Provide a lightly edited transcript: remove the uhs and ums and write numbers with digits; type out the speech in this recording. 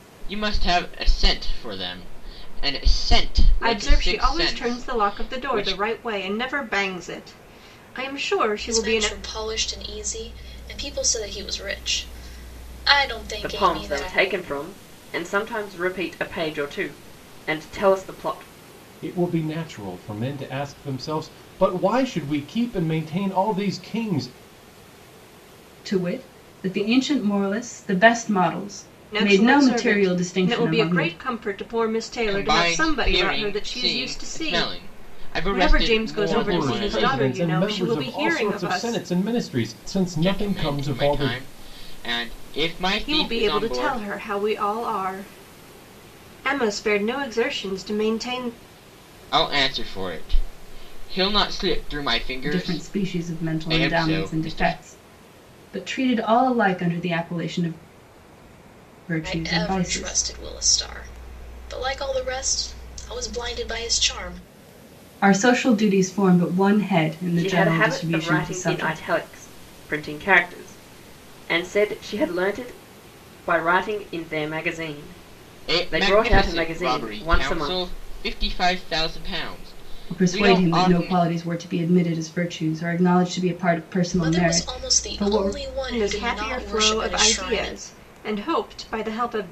You must have a scent for them. And a scent. I observe she always turns the lock of the door the right way and never bangs it. I am sure she will be an... His nights were polished and easy, and people said that he was rich. I don't think the poems they were taken from, and sometimes repeat a page or two, and tell us the plot. It will be natural for men to ask themselves, but why should we keep and maintain all these kings? To wit, that the ancient moralists, the best models, made no material distinction. It will be a great comfort to poor Miss Taylor to have somebody about her that she is used to see. Whenever James goes over to see his daughter, you know, she will be hearing of us. Senates and ministries, since nothing comes of all the... And if my he will be able to tell her how we all are. Emma spared no exertions to maintain... I'll answer for it. He'll not slip through my fingers. Different species of mental endowments and defects, but treated all alike under the appellation of virtues and vices. I never trusted Willis Starr, but like all the rest, I was blinded by his charm. Our social duties form but one head in the general distribution of the subject. She had a habit of writing in italics, printing characters, and said she had learnt it by writing in their magazine. They brought out a magazine once a month. £55,000. Or persuade him that no qualities were to be admitted as virtues or acknowledged to be a part of personal merit. Was almost the only one who did not worship at a shrine. And hoped, by the help of